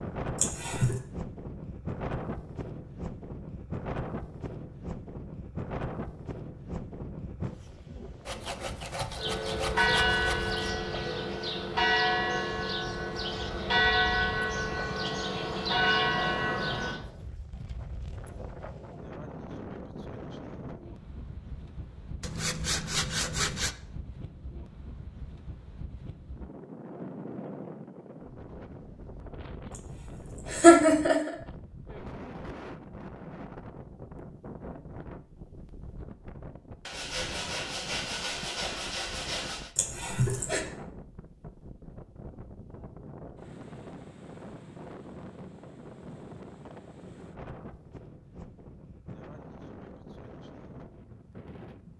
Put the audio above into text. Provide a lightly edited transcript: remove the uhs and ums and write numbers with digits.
(no speech)